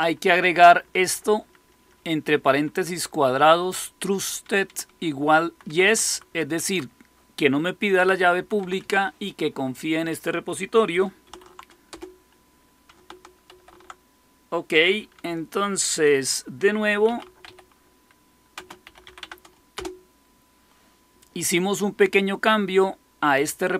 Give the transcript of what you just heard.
hay que agregar esto entre paréntesis cuadrados, trusted igual yes, es decir, que no me pida la llave pública y que confíe en este repositorio. Ok, entonces de nuevo hicimos un pequeño cambio a este